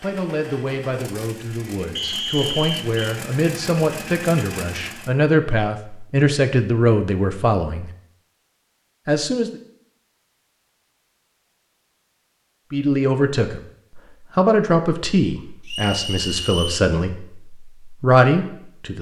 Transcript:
Plato led the way by the road through the woods, to a point where, amid somewhat thick underbrush, another path intersected the road they were following. As soon as speedily overtook him. "How about a drop of tea?" asked Mrs. Phillips suddenly. "Roddy,"